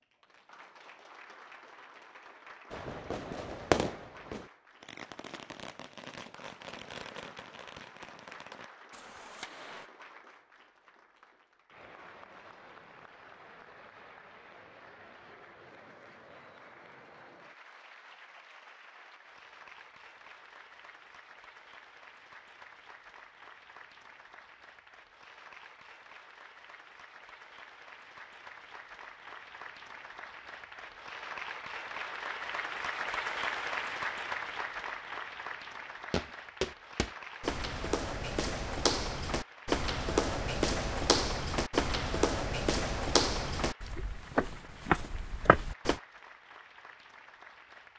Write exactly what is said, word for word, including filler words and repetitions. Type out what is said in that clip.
(no speech)